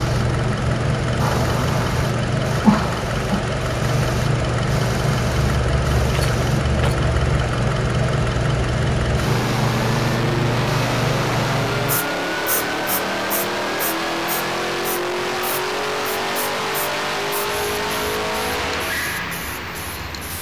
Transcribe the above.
(no speech)